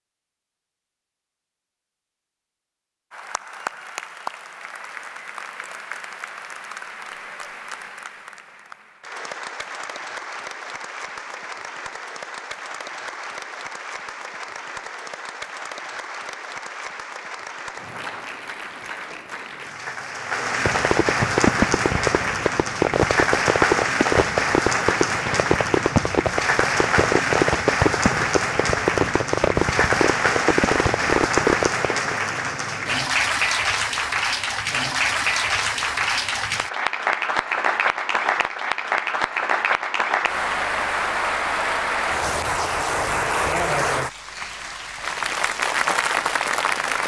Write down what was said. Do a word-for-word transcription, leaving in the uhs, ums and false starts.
(no speech)